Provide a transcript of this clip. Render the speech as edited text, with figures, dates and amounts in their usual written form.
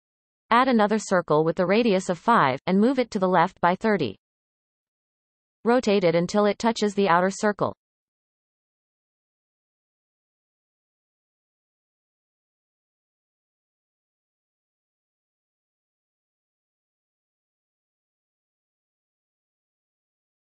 Add another circle with the radius of 5, and move it to the left by 30. Rotate it until it touches the outer circle.